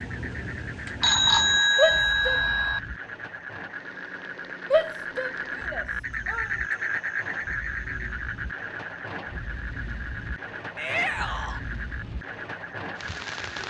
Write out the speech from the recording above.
(no speech)